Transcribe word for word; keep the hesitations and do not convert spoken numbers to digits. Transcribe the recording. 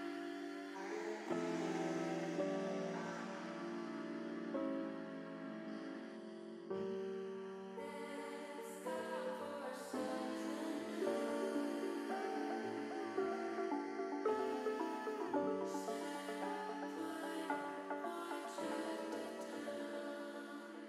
(no speech)